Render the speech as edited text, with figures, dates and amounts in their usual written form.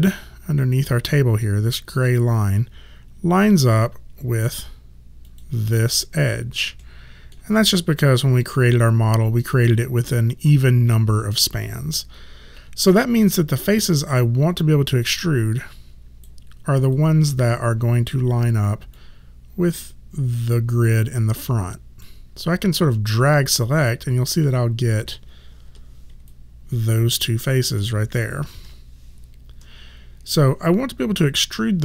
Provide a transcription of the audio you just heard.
underneath our table here, this gray line, lines up with this edge. And that's just because when we created our model, we created it with an even number of spans. So that means that the faces I want to be able to extrude are the ones that are going to line up with the grid in the front. So I can sort of drag select, and you'll see that I'll get those two faces right there. So I want to be able to extrude